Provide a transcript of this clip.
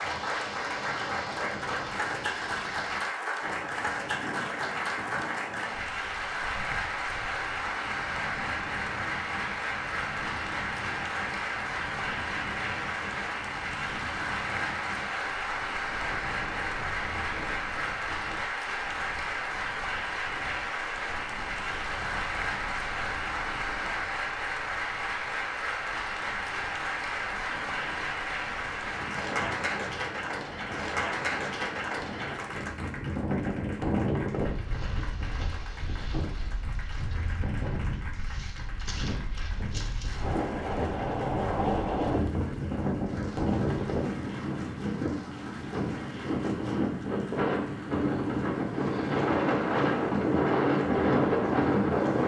(no speech)